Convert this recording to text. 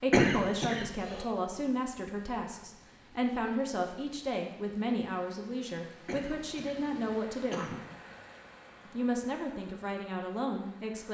A colonel as sharp as Capitola soon mastered her tasks, and found herself each day with many hours of leisure, with which she did not know what to do. "You must never think of riding out alone," exclaimed